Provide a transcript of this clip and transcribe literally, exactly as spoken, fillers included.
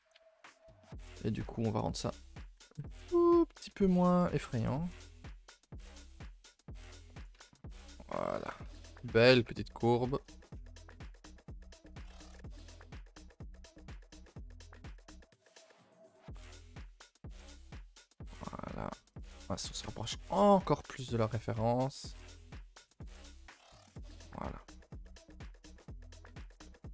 Et du coup, on va rendre ça un tout petit peu moins effrayant. Voilà. Belle petite courbe. Voilà. On se rapproche encore plus de la référence. Voilà.